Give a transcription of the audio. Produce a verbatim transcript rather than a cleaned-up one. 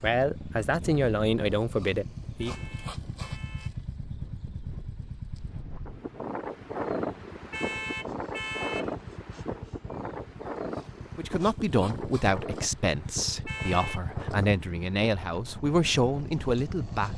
Well, as that's in your line, I don't forbid it. See? Which could not be done without expense. The offer, and entering an alehouse, we were shown into a little back